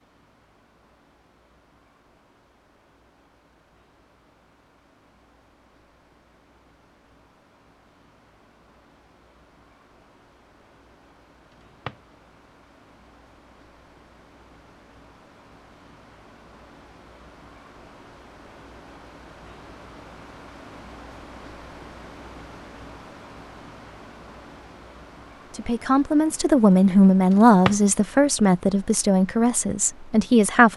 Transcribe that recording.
To pay compliments to the woman whom a man loves is the first method of bestowing caresses, and he is half